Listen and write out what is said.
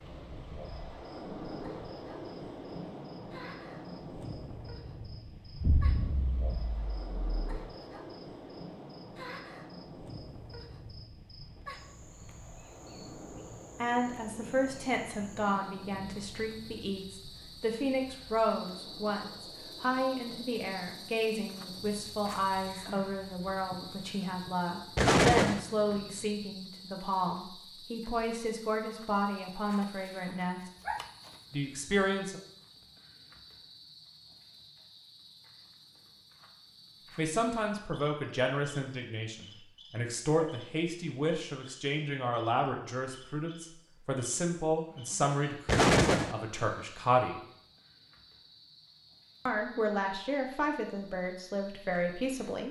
And as the first tints of dawn began to streak the east, the phoenix rose once, high into the air, gazing with wistful eyes over the world which he had loved. Then, slowly sinking to the palm, he poised his gorgeous body upon the fragrant nest. The experience may sometimes provoke a generous indignation, and extort the hasty wish of exchanging our elaborate jurisprudence for the simple and summary decrees of a Turkish Qadi. Where last year 5 of the birds lived very peaceably,